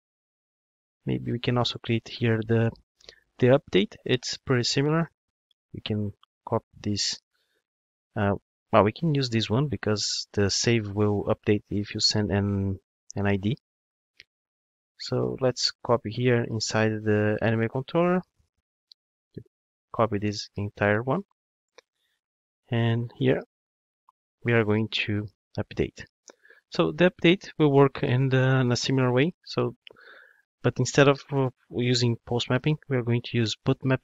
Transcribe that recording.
Maybe we can also create here the update. It's pretty similar. We can copy this. Well, we can use this one because the save will update if you send an ID. So let's copy here inside the anime controller. Copy this entire one. And here we are going to update. So the update will work in a similar way. But instead of using post mapping, we are going to use put